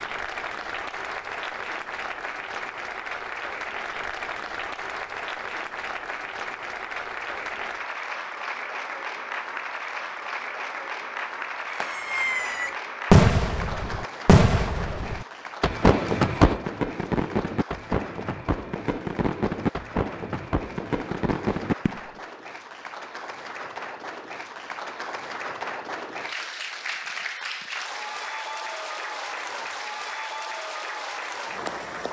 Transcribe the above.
(no speech)